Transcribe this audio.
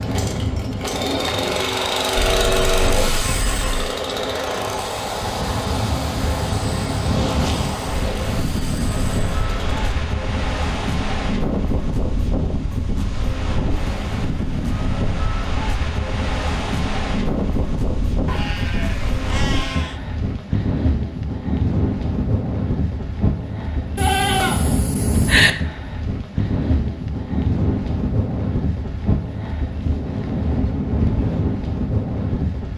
(no speech)